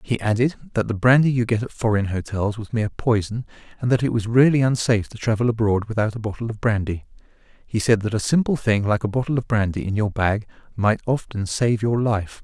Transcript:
He added that the brandy you get at foreign hotels was mere poison, and that it was really unsafe to travel abroad without a bottle of brandy. He said that a simple thing like a bottle of brandy in your bag might often save your life.